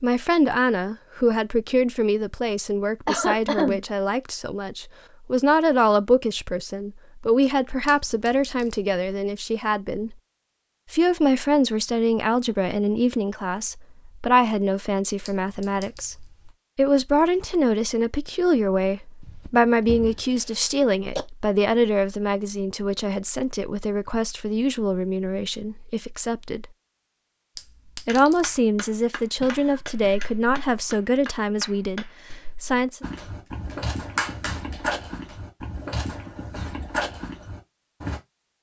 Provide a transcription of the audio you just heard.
My friend Anna, who had procured for me the place and worked beside her which I liked so much, was not at all a bookish person, but we had perhaps a better time together than if she had been. Few of my friends were studying algebra in an evening class, but I had no fancy for mathematics. It was brought into notice in a peculiar way, by my being accused of stealing it, by the editor of the magazine to which I had sent it with a request for the usual remuneration, if accepted. It almost seems as if the children of today could not have so good a time as we did. Science